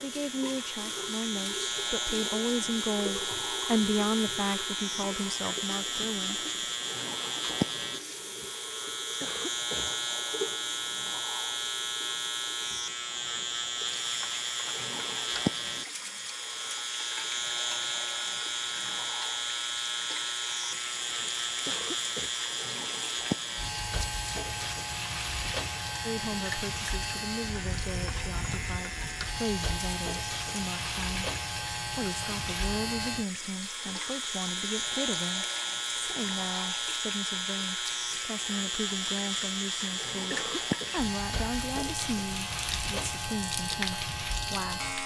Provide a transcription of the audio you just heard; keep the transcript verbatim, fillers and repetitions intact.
They gave me a check, no notes, but paid always in gold, and beyond the fact that he called himself Mark Derwin. Carried home her purchases to the miserable garret she occupied. Crazy, that is, remarked Tom. Others thought the world was against him, and folks wanted to get rid of him. Say now, said Missus Vane, casting an approving glance on Lucian's face, I'm right down glad to see you. With supreme contempt, laughed.